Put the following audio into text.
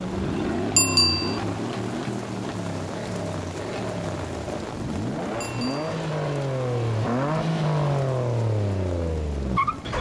(no speech)